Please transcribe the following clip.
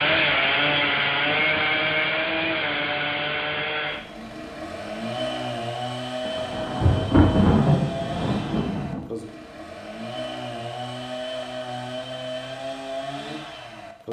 (no speech)